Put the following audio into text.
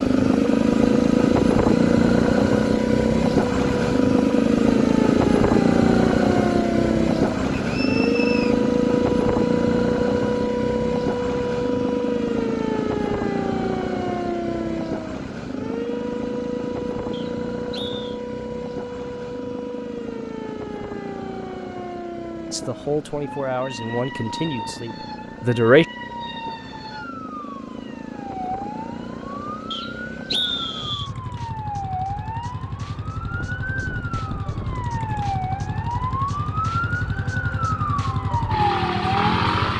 The whole 24 hours in one continued sleep. The duration.